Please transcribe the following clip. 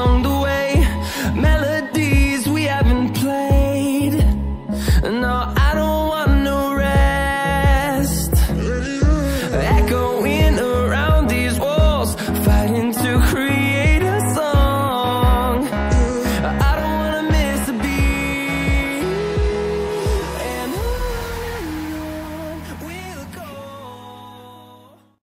along the way, melodies we haven't played. No, I don't want no rest. Echoing around these walls, fighting to create a song. I don't wanna miss a beat. And on we'll go.